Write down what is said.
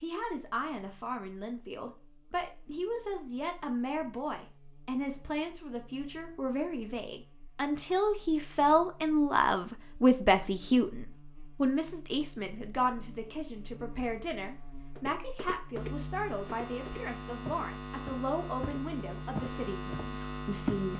He had his eye on a farm in Linfield, but he was as yet a mere boy, and his plans for the future were very vague, until he fell in love with Bessie Houghton. When Mrs. Eastman had gone into the kitchen to prepare dinner, Maggie Hatfield was startled by the appearance of Lawrence at the low open window of the sitting room. "You see,